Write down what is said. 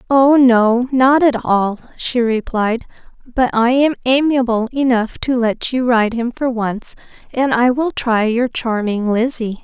"Oh no, not at all," she replied, "but I am amiable enough to let you ride him for once, and I will try your charming Lizzie."